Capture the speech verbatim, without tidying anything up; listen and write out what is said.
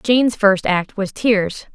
Jane's first act was tears.